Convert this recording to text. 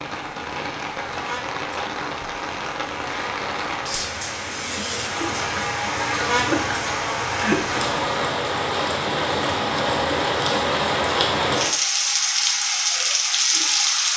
(no speech)